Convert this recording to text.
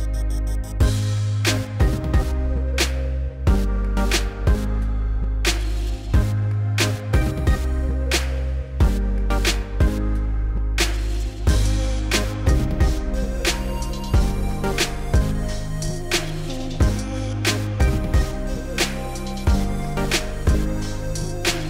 (no speech)